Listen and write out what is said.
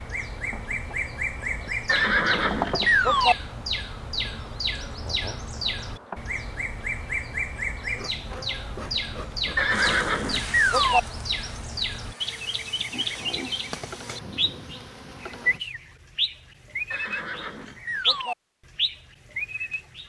(no speech)